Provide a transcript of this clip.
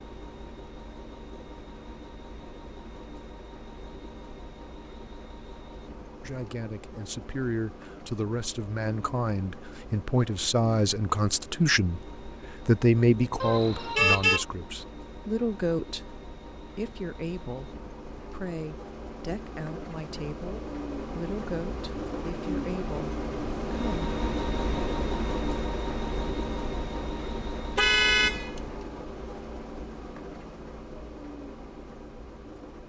Gigantic and superior to the rest of mankind in point of size and constitution, that they may be called nondescripts. Little goat, if you're able, pray, deck out my table. Little goat, if you're able, come.